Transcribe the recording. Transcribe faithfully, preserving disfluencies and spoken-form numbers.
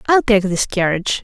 I'll take this carriage.